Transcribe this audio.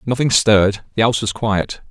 Nothing stirred, the house was quiet.